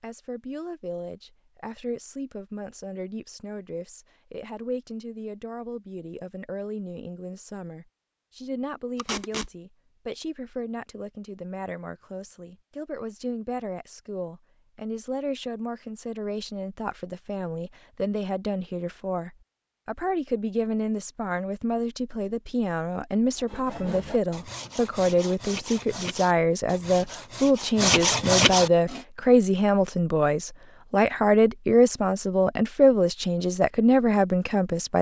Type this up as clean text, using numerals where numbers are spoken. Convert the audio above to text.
As for Beulah Village, after its sleep of months under deep snowdrifts, it had waked into the adorable beauty of an early New England summer. She did not believe him guilty, but she preferred not to look into the matter more closely. Gilbert was doing better at school, and his letters showed more consideration and thought for the family than they had done heretofore. A party could be given in this barn, with Mother to play the piano and Mr. Popham the fiddle, accorded with their secret desires as the little changes made by the crazy Hamilton boys, light-hearted, irresponsible, and frivolous changes that could never have been compassed by